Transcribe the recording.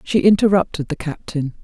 She interrupted the captain.